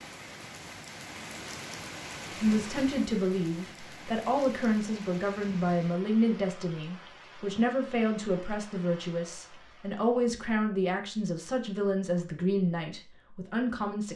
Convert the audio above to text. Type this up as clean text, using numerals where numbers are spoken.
He was tempted to believe that all occurrences were governed by a malignant destiny, which never failed to oppress the virtuous, and always crowned the actions of such villains as the Green Knight with uncommon success.